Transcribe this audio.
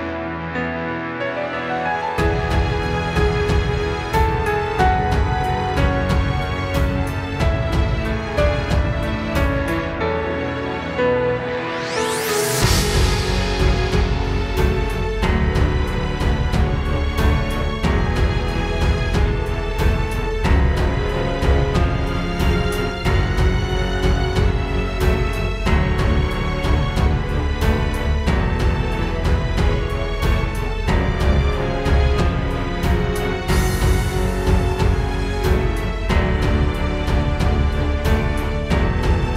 (no speech)